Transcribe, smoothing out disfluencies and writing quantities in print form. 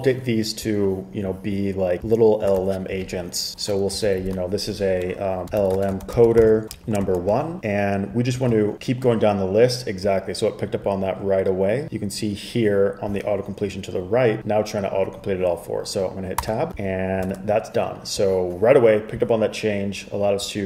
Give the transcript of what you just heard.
these to, be like little LLM agents. So we'll say, this is a LLM coder number 1, and we just want to keep going down the list. Exactly. So it picked up on that right away. You can see here on the auto completion to the right, now trying to auto complete it all for us. So I'm going to hit tab, and that's done. So right away picked up on that change, allowed us to